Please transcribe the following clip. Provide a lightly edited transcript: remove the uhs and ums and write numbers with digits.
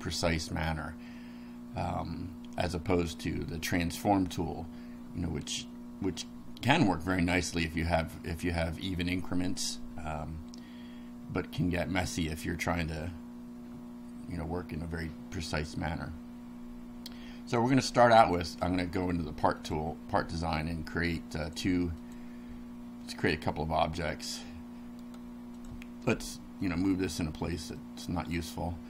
precise manner, as opposed to the transform tool, you know, which can work very nicely if you have even increments, but can get messy if you're trying to, you know, work in a very precise manner. So we're going to start out with, I'm going to go into the part tool, part design, and create let's create a couple of objects. Let's, you know, move this in a place that's not useful.